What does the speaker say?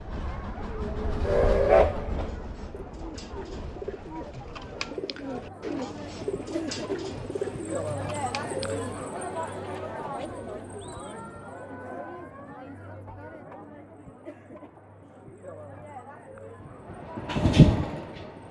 (no speech)